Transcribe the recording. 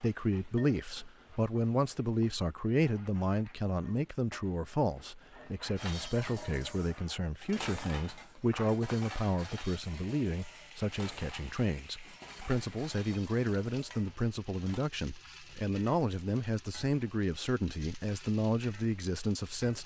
they create beliefs. But once the beliefs are created, the mind cannot make them true or false, except in a special case where they concern future things which are within the power of the person believing, such as catching trains. Principles have even greater evidence than the principle of induction, and the knowledge of them has the same degree of certainty as the knowledge of the existence of sense